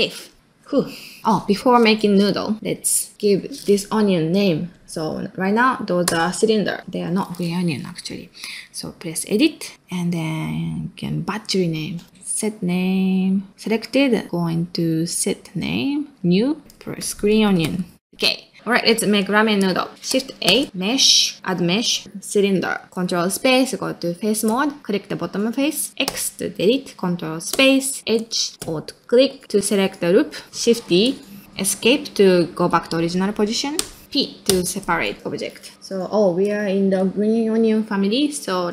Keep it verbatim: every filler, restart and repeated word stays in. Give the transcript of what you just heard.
If. Whew. Oh, before making noodle, let's give this onion name. So right now, those are cylinder. They are not green onion actually. So press edit and then you can batch rename. Set name. Selected. Going to set name. New. Press green onion. Okay. Alright, let's make ramen noodle. Shift A, mesh, add mesh, cylinder. Control space, go to face mode, click the bottom face. X to delete, control space, edge, alt click to select the loop. Shift D, escape to go back to original position. P to separate object. So, oh, we are in the green onion family, so